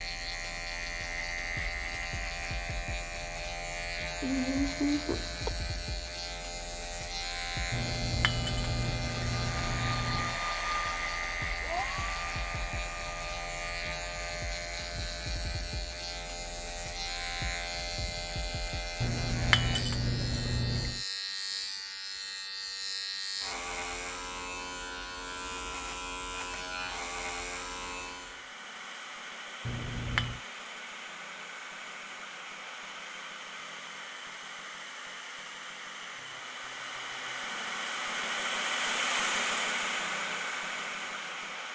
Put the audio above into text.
(no speech)